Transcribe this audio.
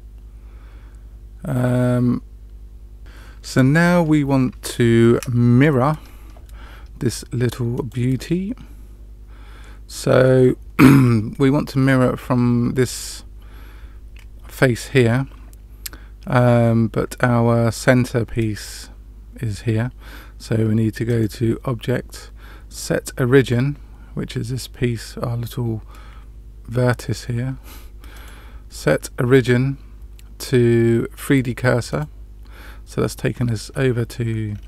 So now we want to mirror this little beauty. So we want to mirror it from this face here, but our centerpiece is here. So we need to go to Object, Set Origin, which is this piece, our little vertex here. Set Origin to 3D Cursor. So that's taken us over to